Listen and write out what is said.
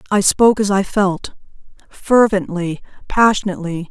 I spoke as I felt, fervently, passionately,